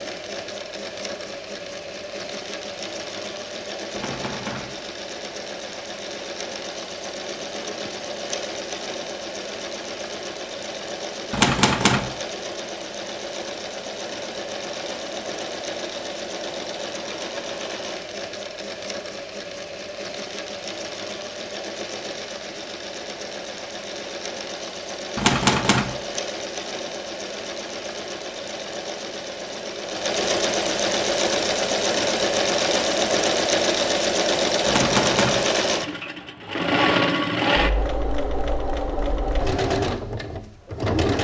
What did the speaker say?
(no speech)